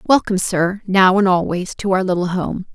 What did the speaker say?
Welcome, sir, now and always, to our little home.